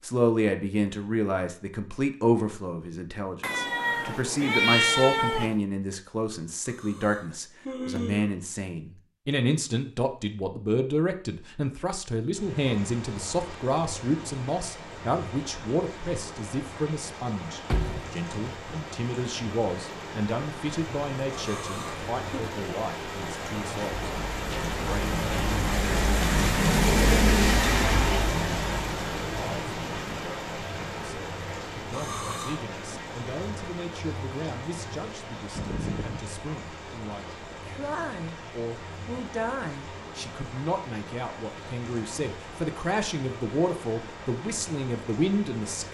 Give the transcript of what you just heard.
Slowly I began to realize the complete overflow of his intelligence, to perceive that my sole companion in this close and sickly darkness was a man insane. In an instant, Dot did what the bird directed, and thrust her little hands into the soft grass, roots and moss, out of which water pressed as if from a sponge. Gentle and timid as she was, and unfitted by nature to fight for her life in its true souls. Eagerness, and owing to the nature of the ground, misjudged the distance and had to swim, and like, "Cry, or we'll die." She could not make out what the kangaroo said, for the crashing of the waterfall, the whistling of the wind and the